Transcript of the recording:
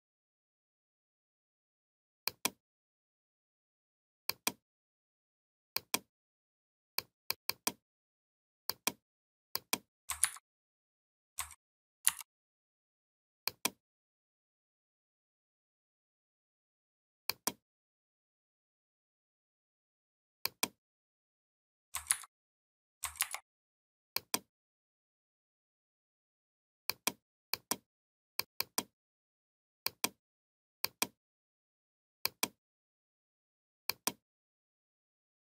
(no speech)